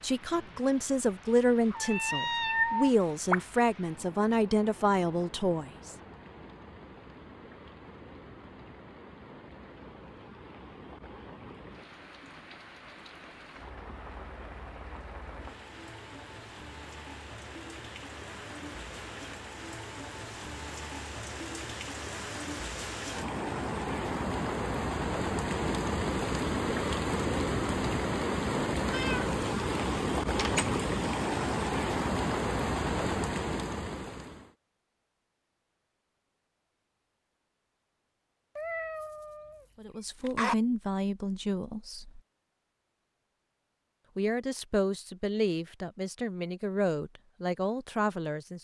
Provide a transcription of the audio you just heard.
She caught glimpses of glitter and tinsel, wheels and fragments of unidentifiable toys. But it was full of invaluable jewels. We are disposed to believe that Mr. Miniger rode, like all travelers in